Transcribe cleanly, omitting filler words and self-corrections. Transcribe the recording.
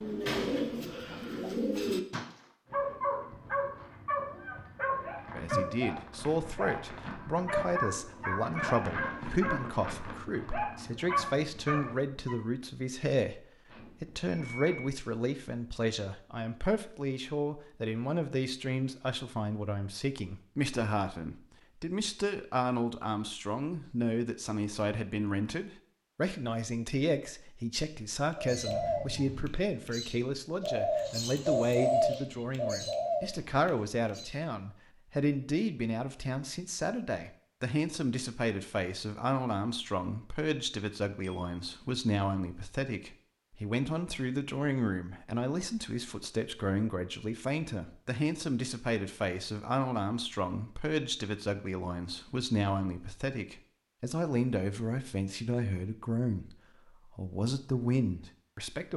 As he did, sore throat, bronchitis, lung trouble, whooping cough, croup. Cedric's face turned red to the roots of his hair. It turned red with relief and pleasure. I am perfectly sure that in one of these streams I shall find what I am seeking. Mr. Harton, did Mr. Arnold Armstrong know that Sunnyside had been rented? Recognising TX, he checked his sarcasm, which he had prepared for a keyless lodger, and led the way into the drawing room. Mr. Kara was out of town, had indeed been out of town since Saturday. The handsome, dissipated face of Arnold Armstrong, purged of its ugly lines, was now only pathetic. He went on through the drawing room, and I listened to his footsteps growing gradually fainter. The handsome, dissipated face of Arnold Armstrong, purged of its ugly lines, was now only pathetic. As I leaned over, I fancied I heard a groan. Or was it the wind? Respectable